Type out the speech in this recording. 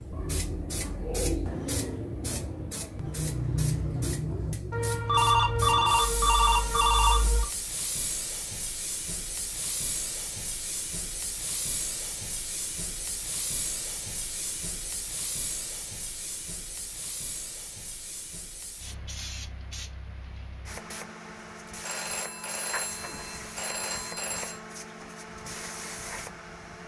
(no speech)